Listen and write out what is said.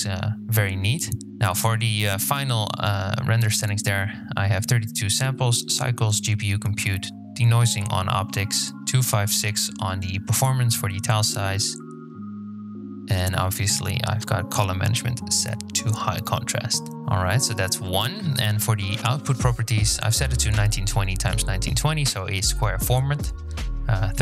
very neat. Now for the final render settings there, I have 32 samples, cycles, GPU compute, denoising on optics, 256 on the performance for the tile size, and obviously I've got color management set to high contrast. All right, so that's one. And for the output properties, I've set it to 1920 × 1920, so a square format.